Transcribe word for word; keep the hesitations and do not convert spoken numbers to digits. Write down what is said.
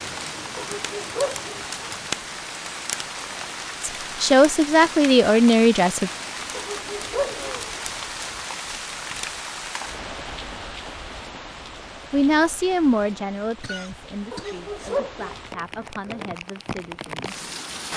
Show us exactly the ordinary dress of We now see a more general appearance in the streets of the flat cap upon the heads of citizens.